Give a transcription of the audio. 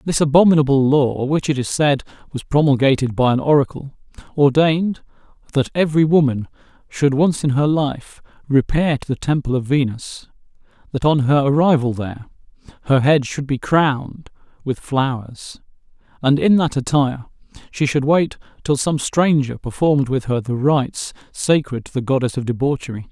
This abominable law, which it is said was promulgated by an oracle, ordained that every woman should once in her life repair to the temple of Venus, that on her arrival there her head should be crowned with flowers, and in that attire she should wait till some stranger performed with her the rites sacred to the goddess of debauchery.